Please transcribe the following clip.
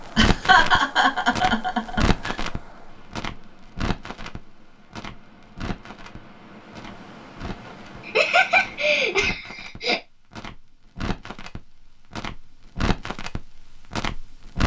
(no speech)